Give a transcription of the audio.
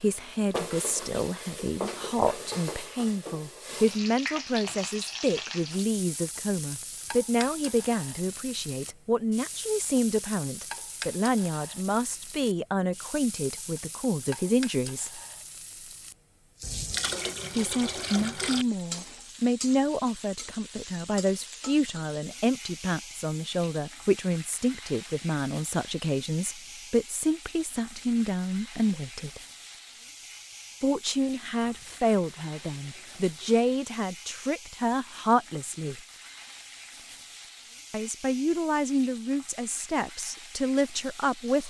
His head was still heavy, hot and painful, his mental processes thick with leaves of coma. But now he began to appreciate what naturally seemed apparent, that Lanyard must be unacquainted with the cause of his injuries. He said nothing more, made no offer to comfort her by those futile and empty pats on the shoulder which were instinctive with man on such occasions, but simply sat him down and waited. Fortune had failed her then. The jade had tricked her heartlessly. By utilizing the roots as steps to lift her up with